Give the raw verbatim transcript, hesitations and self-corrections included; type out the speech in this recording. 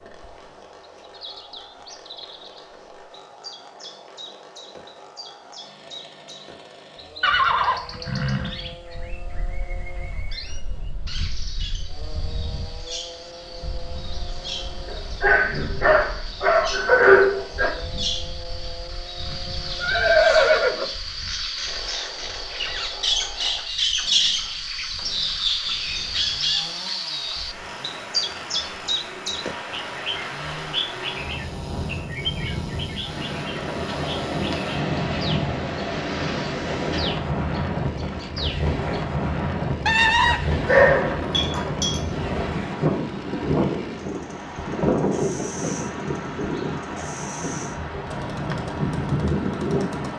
(no speech)